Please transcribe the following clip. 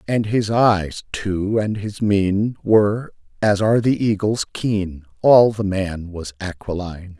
And his eyes, too, and his mien were, as are the eagle's, keen. All the man was aquiline.